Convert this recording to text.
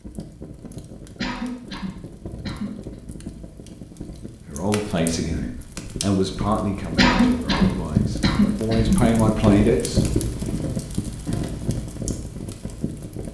Her old place again. And was partly coming back to her old ways. Always paying my play debts.